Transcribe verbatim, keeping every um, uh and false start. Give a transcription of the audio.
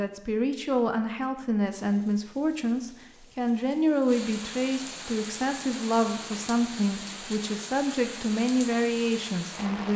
that spiritual unhealthiness and misfortunes can generally be traced to excessive love for something which is subject to many variations and